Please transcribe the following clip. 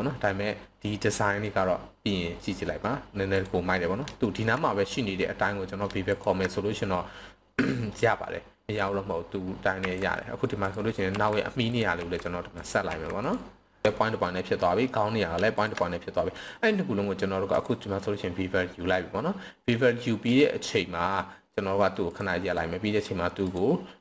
နော်ဒါပေမဲ့ဒီ design တွေကတော့ပြင်ကြည့်လိုက်ပါနည်းနည်းပုံမိုက်တယ်ပေါ့နော်သူဒီနားမှာပဲရှိနေတဲ့အတိုင်းကိုကျွန်တော် feedback comment ဆိုလို့ရှင်တော့ရပါတယ်မရဘူးလို့မဟုတ်သူအတိုင်းနဲ့ရတယ်အခုဒီမှာဆိုလို့ရှင်နောက်ရဲ့အမီးနေရာလေးကိုလည်းကျွန်တော်ဒီမှာဆက်လိုက်မယ်ပေါ့နော်point တစ်ပိုင်းနဲ့ဖြစ်သွားပြီခေါင်းနေရာကလည်း point တစ်ပိုင်းနဲ့ဖြစ်သွားပြီအဲ့ဒီခုလုံးကိုကျွန်တော်တို့ကအခုဒီမှာဆိုလို့ရှင် feedback ယူလိုက်ပြီပေါ့နော် feedback ယူပြီးတဲ့အချိန်မှာကျွန်တော်ကသူ့ကိုခဏရက်လိုက်မယ်ပြီးတဲ့အချိန်မှာသူ့ကို